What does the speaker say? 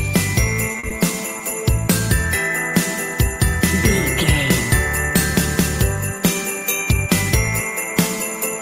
(no speech)